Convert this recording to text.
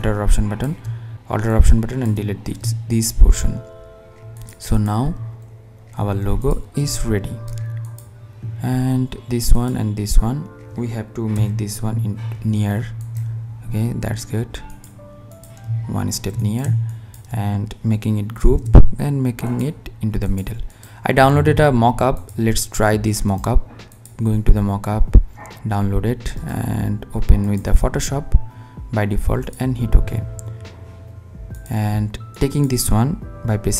alter option button and delete this portion. So now our logo is ready, and this one we have to make this one in near. Okay, that's good, one step near, and making it group, then making it into the middle. I downloaded a mockup. Let's try this mockup. Going to the mockup, download it and open with the Photoshop by default and hit OK. And taking this one by pressing